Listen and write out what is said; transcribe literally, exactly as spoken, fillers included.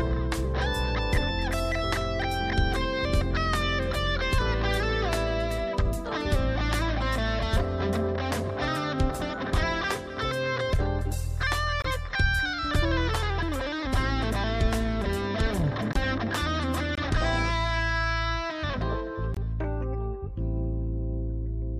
(no speech)